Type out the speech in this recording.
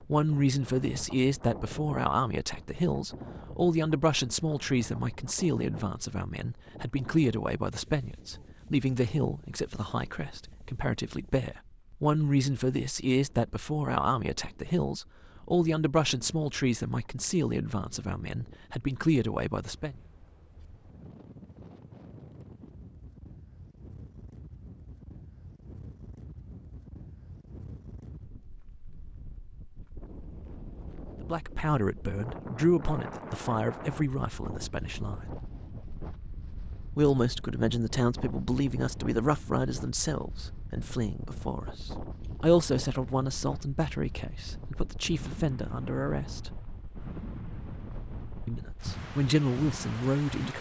One reason for this is that before our army attacked the hills, all the underbrush and small trees that might conceal the advance of our men had been cleared away by the Spaniards, leaving the hill, except for the high crest, comparatively bare. One reason for this is that before our army attacked the hills, all the underbrush and small trees that might conceal the advance of our men had been cleared away by the Spaniards. The black powder it burned drew upon it the fire of every rifle in the Spanish line. We almost could imagine the townspeople believing us to be the Rough Riders themselves and fleeing before us. I also settled one assault and battery case and put the chief offender under arrest. When General Wilson rode into